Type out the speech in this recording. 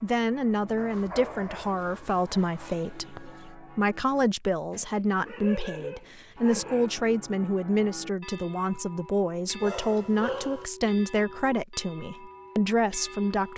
Then another and a different horror fell to my fate. My college bills had not been paid, and the school tradesmen who administered to the wants of the boys were told not to extend their credit to me. A dress from Dr.